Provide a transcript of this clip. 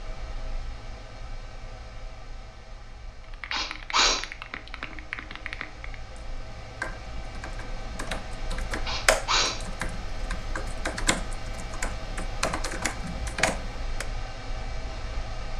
(no speech)